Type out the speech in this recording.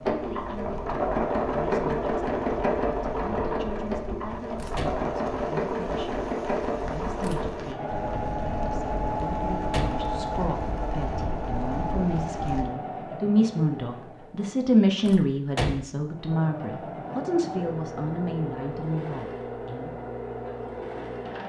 Miss Murdoch, the city missionary who had been so good to Margaret. Houghtonsville was on the main line to New York.